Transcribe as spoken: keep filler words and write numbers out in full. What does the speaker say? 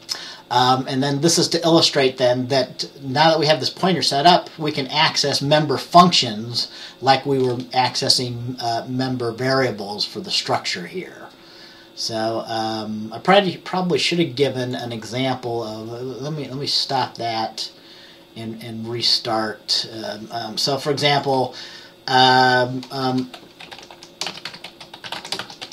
Um, and then this is to illustrate then that now that we have this pointer set up, we can access member functions like we were accessing uh, member variables for the structure here. So um, I probably probably should have given an example of. Let me let me stop that and and restart. Um, um, so for example, um, um,